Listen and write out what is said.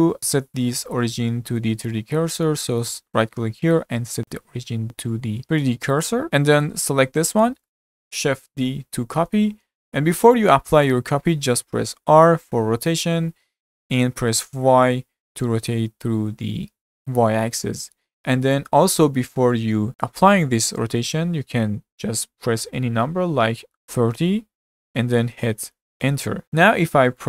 set this origin to the 3D cursor. So right click here and set the origin to the 3D cursor, and then select this one, Shift D to copy. And before you apply your copy, just press R for rotation and press Y to rotate through the Y axis. And then also before you applying this rotation, you can just press any number like 30 and then hit Enter. Now if I press